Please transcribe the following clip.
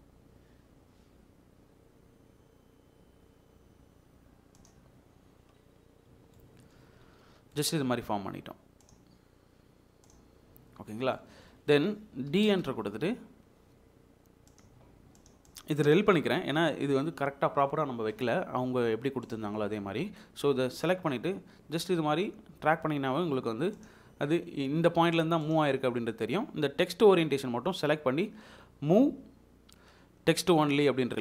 Just இது மாதிரி form பண்ணிட்டோம். ஓகேங்களா? தென் டி என்ட்ரு கொடுத்துட்டு இது ரெல் பண்ணிக்கிறேன். ஏன்னா இது வந்து கரெக்டாக ப்ராப்பராக நம்ம வைக்கல, அவங்க எப்படி கொடுத்துருந்தாங்களோ அதே மாதிரி. ஸோ இதை செலக்ட் பண்ணிவிட்டு ஜஸ்ட் இது மாதிரி ட்ராக் பண்ணிங்கனாவே உங்களுக்கு வந்து அது இந்த பாயிண்ட்லேருந்து தான் மூவ் ஆகிருக்கு அப்படின்றது தெரியும். இந்த டெக்ஸ்ட் ஓரியன்டேஷன் மட்டும் செலக்ட் பண்ணி மூவ் டெக்ஸ்ட் ஒன்லி அப்படின்றது